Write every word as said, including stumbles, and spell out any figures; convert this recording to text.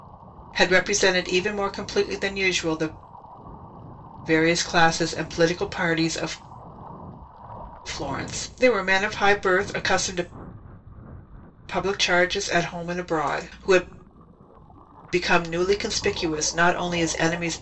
had represented even more completely than usual the various classes and political parties of Florence. They were men of high birth, accustomed to public charges at home and abroad, who had become newly conspicuous not only as enemies